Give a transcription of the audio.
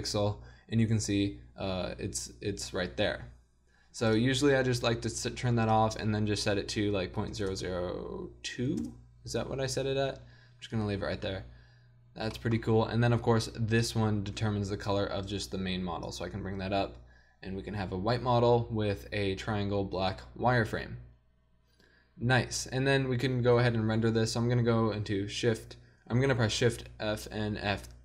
pixel, and you can see it's right there. So usually I just like to turn that off and then just set it to like 0.002. Is that what I set it at? I'm just gonna leave it right there. That's pretty cool. And then of course this one determines the color of just the main model. So I can bring that up and we can have a white model with a triangle black wireframe. Nice. And then we can go ahead and render this. So I'm gonna go into I'm gonna press Shift F and F